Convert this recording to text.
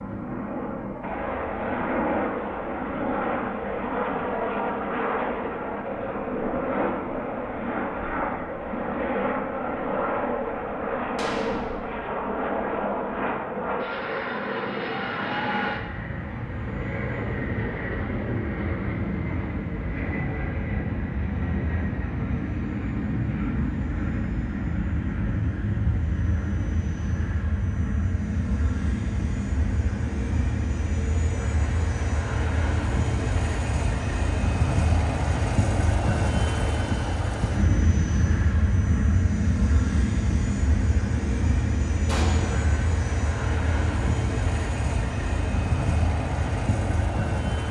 (no speech)